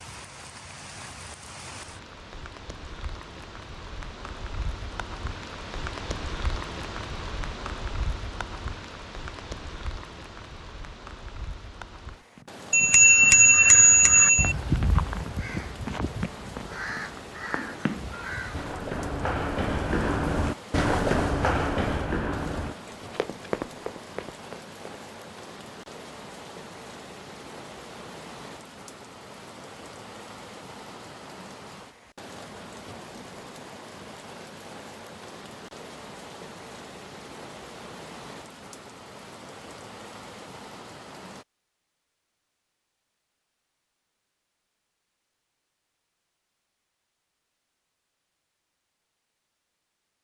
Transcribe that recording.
(no speech)